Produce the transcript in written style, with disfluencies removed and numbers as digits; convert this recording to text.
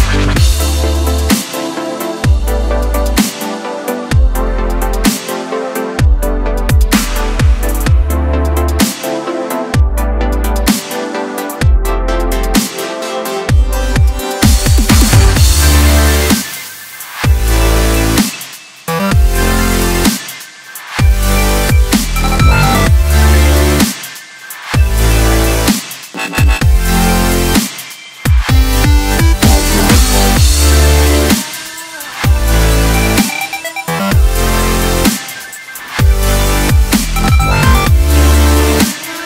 (no speech)